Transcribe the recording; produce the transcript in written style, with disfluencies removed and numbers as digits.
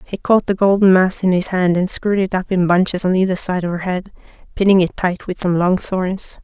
He caught the golden mass in his hand and screwed it up in bunches on either side of her head, pinning it tight with some long thorns.